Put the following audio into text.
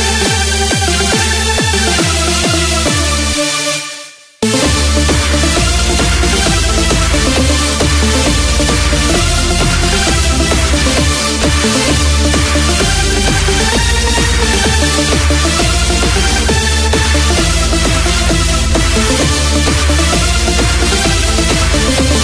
(no speech)